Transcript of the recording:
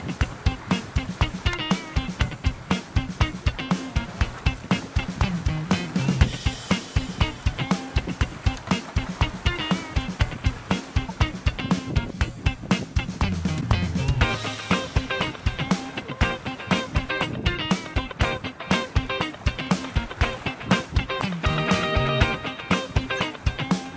(no speech)